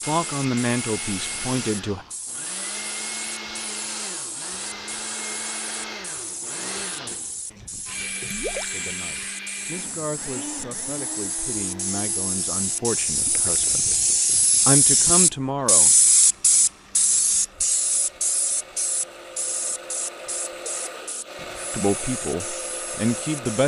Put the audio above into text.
Clock on the mantelpiece pointed to the night. Miss Garth was prophetically pitying Magdalen's unfortunate husband. "I'm to come tomorrow." People and keep the best